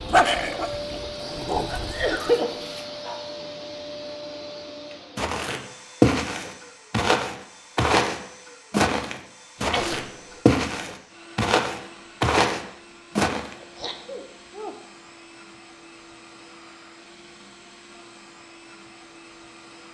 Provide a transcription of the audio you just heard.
(no speech)